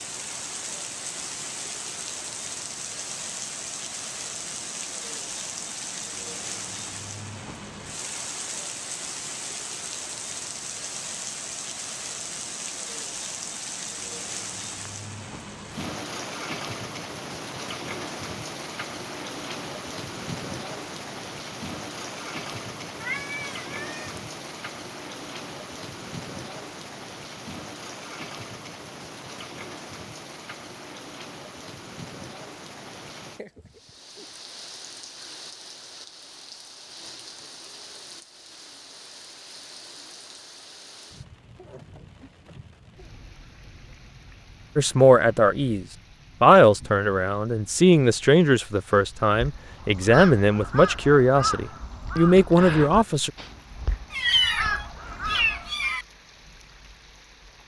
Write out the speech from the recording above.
More at our ease. Files turned around and, seeing the strangers for the first time, examined them with much curiosity. You make one of your officers.